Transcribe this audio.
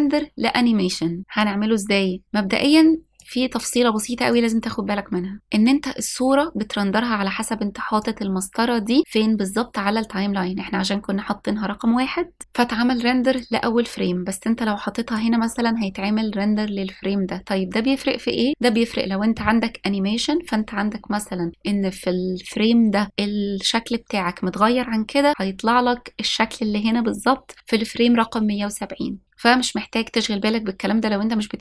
ريندر لانيميشن. هنعمله ازاي؟ مبدئيا في تفصيلة بسيطة قوي لازم تاخد بالك منها، ان انت الصورة بترندرها على حسب انت حاطط المسطرة دي فين بالظبط على التايم لاين. احنا عشان كنا حاطينها رقم 1 فتعمل ريندر لأول فريم، بس انت لو حاططها هنا مثلا هيتعمل ريندر للفريم ده. طيب ده بيفرق في ايه؟ ده بيفرق لو انت عندك انيميشن، فانت عندك مثلا ان في الفريم ده الشكل بتاعك متغير عن كده، هيطلع لك الشكل اللي هنا بالظبط في الفريم رقم 170. فمش محتاج تشغل بالك بالكلام ده لو انت مش